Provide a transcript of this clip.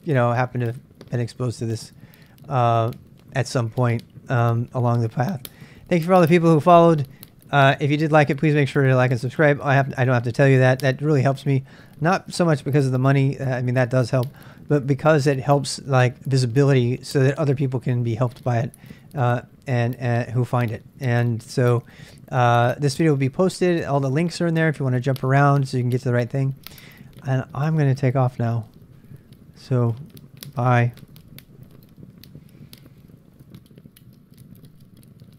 you know, happen to have been exposed to this at some point along the path. Thank you for all the people who followed. If you did like it, please make sure to like and subscribe. I don't have to tell you that. That really helps me. Not so much because of the money. I mean, that does help. But because it helps, like, visibility so that other people can be helped by it and who find it. And so this video will be posted. All the links are in there if you want to jump around so you can get to the right thing. And I'm going to take off now. So, bye.